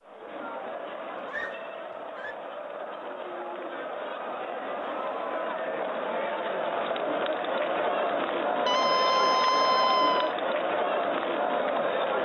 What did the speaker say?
(no speech)